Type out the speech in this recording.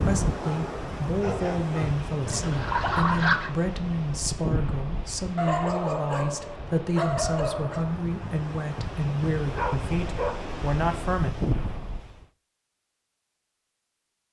Presently, both old men fell asleep, and then Breton and Spargo suddenly realized that they themselves were hungry and wet and weary. Their feet were not firm.